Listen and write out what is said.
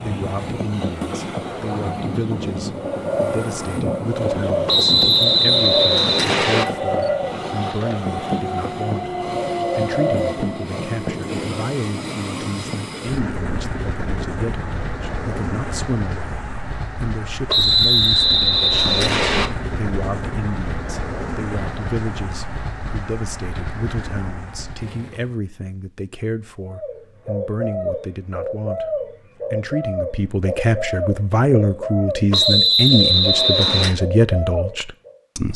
the rout of Indians. They left villages devastated with Ottomans, taking everything they cared for and burning what they did not want, and treating the people they captured with violent cruelties like anything which the governors of their knowledge they could not swim with. And their ship was of no use to them as she was. They robbed Indians. They robbed villages. They devastated little towns, taking everything that they cared for and burning what they did not want, and treating the people they captured with viler cruelties than any in which the buccaneers had yet indulged.